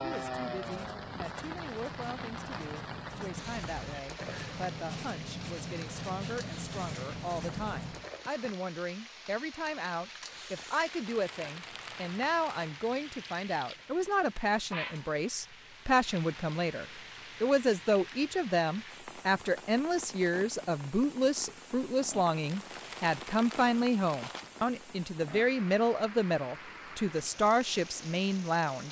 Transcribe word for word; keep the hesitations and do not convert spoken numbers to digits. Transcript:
He was too busy, had too many worthwhile things to do, to waste time that way, but the hunch was getting stronger and stronger all the time. I've been wondering, every time out, if I could do a thing, and now I'm going to find out. It was not a passionate embrace. Passion would come later. It was as though each of them, after endless years of bootless, fruitless longing, had come finally home, down into the very middle of the middle, to the Starship's main lounge.